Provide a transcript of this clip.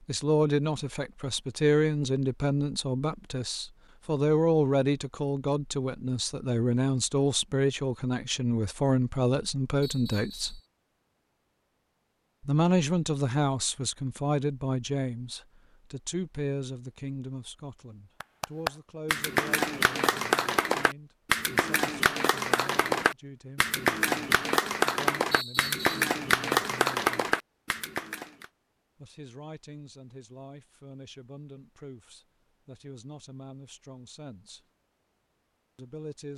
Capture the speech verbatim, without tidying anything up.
This law did not affect Presbyterians, Independents, or Baptists, for they were all ready to call God to witness that they renounced all spiritual connection with foreign prelates and potentates. The management of the house was confided by James to two peers of the Kingdom of Scotland. Towards the close of the reign, due to him but his writings and his life furnish abundant proofs that he was not a man of strong sense. His abilities